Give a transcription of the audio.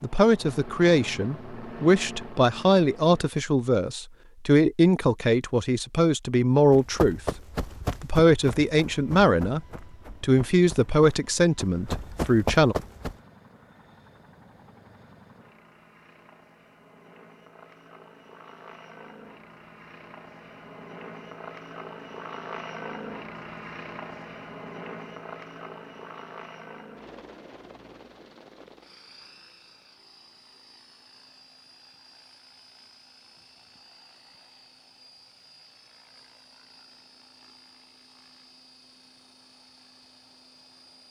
The poet of the creation wished by highly artificial verse to inculcate what he supposed to be moral truth. The poet of the ancient mariner to infuse the poetic sentiment through channel.